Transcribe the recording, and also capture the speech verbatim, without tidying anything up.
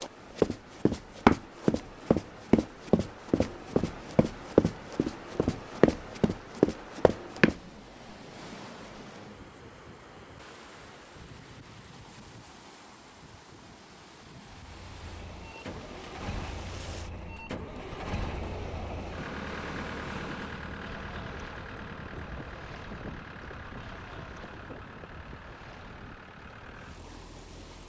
(no speech)